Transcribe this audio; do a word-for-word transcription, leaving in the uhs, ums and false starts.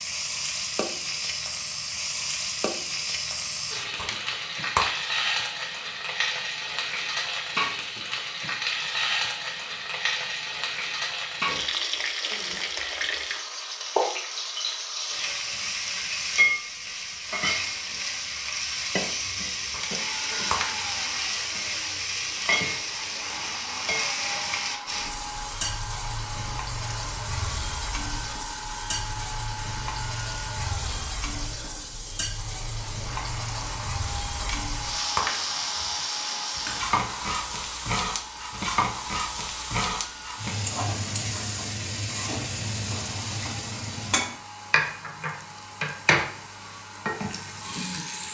(no speech)